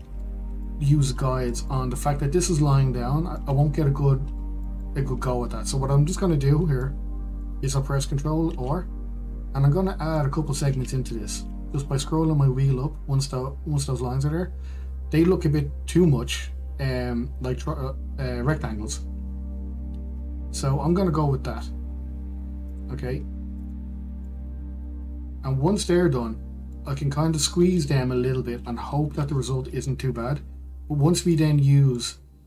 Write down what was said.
use guides on the fact that this is lying down. I won't get a good go at that. So what I'm just going to do here is I'll press Control R, and I'm going to add a couple segments into this just by scrolling my wheel up. Once those lines are there, they look a bit too much like rectangles, so I'm going to go with that. Okay, and once they're done, I can kind of squeeze them a little bit and hope that the result isn't too bad. But once we then use